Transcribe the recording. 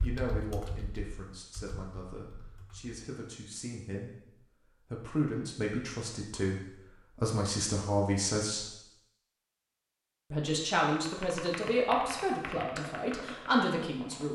You know in what indifference, said my mother, she has hitherto seen him. Her prudence may be trusted to, as my sister Harvey says. Had just challenged the president of the Oxford Club to fight under the King's rule.